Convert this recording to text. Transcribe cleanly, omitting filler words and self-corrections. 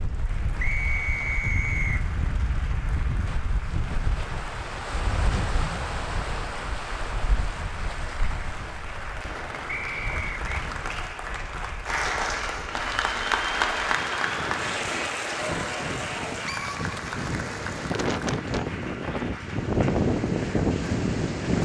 (no speech)